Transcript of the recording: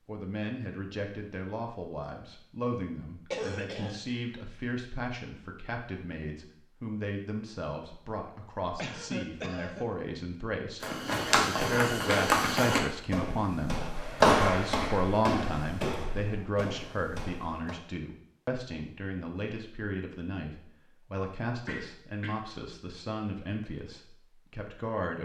For the men had rejected their lawful wives, loathing them, and had conceived a fierce passion for captive maids, whom they themselves brought across the sea from their forays in Thrace. So the terrible wrath of Cypris came upon them, because for a long time they had grudged her the honors due. Resting during the latest period of the night, while Acastus and Mopsus, the son of Amphius, kept guard